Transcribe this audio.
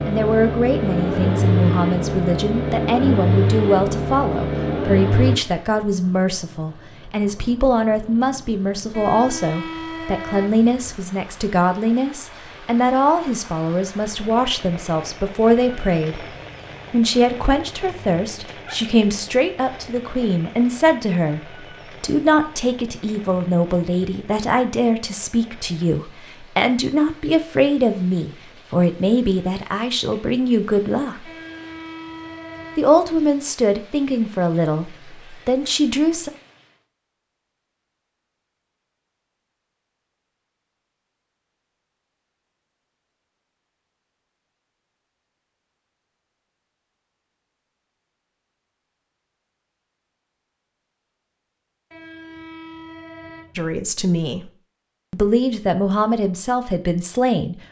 and there were a great many things in Muhammad's religion that anyone would do well to follow, for he preached that God was merciful, and his people on earth must be merciful also, that cleanliness was next to godliness, and that all his followers must wash themselves before they prayed. When she had quenched her thirst, she came straight up to the queen and said to her, "Do not take it evil, noble lady, that I dare to speak to you, and do not be afraid of me, for it may be that I shall bring you good luck." The old woman stood thinking for a little. Then she drew to me. Believed that Muhammad himself had been slain,